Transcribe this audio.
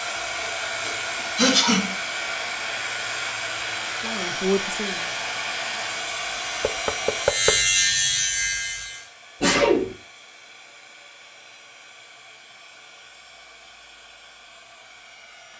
Puta, sim.